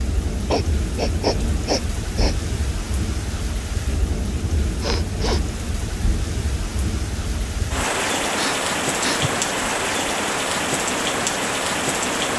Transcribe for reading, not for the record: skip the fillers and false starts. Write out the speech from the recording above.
(no speech)